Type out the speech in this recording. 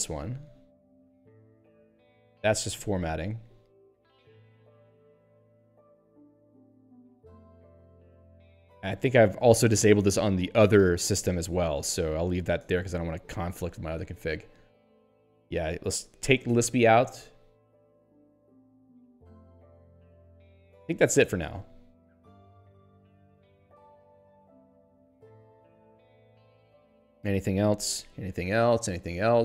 one. That's just formatting. I think I've also disabled this on the other system as well, so I'll leave that there because I don't want to conflict with my other config. Yeah, let's take Lispy out. I think that's it for now. Anything else? Anything else? Anything else?